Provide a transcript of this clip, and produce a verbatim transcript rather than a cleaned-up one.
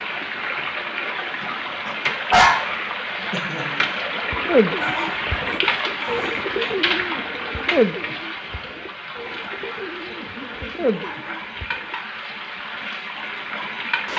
(no speech)